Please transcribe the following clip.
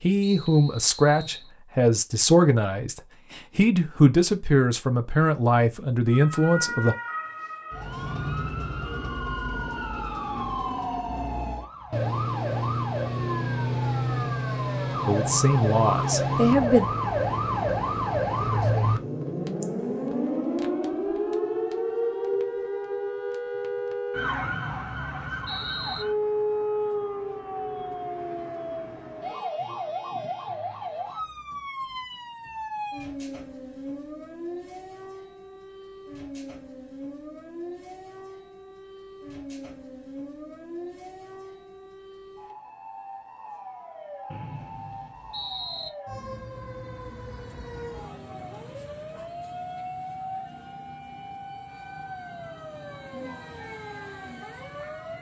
he whom a scratch has disorganized, he who disappears from apparent life under the influence of the same laws. They have been